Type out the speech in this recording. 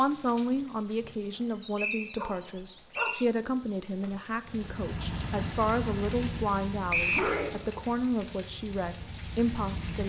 Once only, on the occasion of one of these departures, she had accompanied him in a hackney coach as far as a little blind alley, at the corner of which she read, "Impasse de